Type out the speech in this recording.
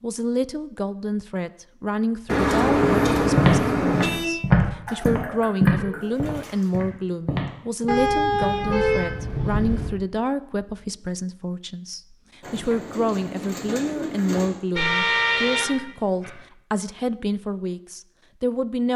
was a little golden thread running through the dull waters of his eyes, which were growing ever gloomier and more gloomy. Was a little golden thread running through the dark web of his present fortunes, which were growing ever gloomier and more gloomy, piercing cold as it had been for weeks. There would be no